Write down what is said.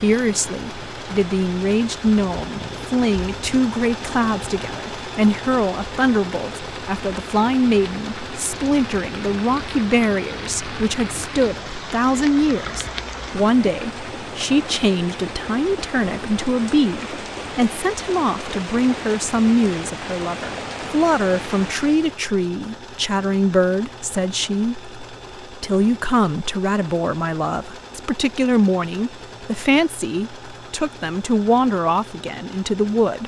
Furiously did the enraged gnome fling 2 great clouds together and hurl a thunderbolt after the flying maiden, splintering the rocky barriers which had stood 1,000 years. One day, she changed a tiny turnip into a bee and sent him off to bring her some news of her lover. "Flutter from tree to tree, chattering bird," said she, "till you come to Ratibor, my love." This particular morning, the fancy took them to wander off again into the wood.